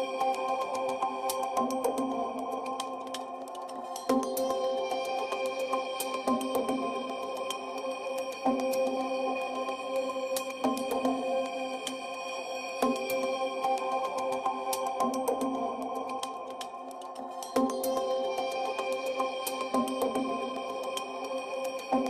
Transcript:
(no speech)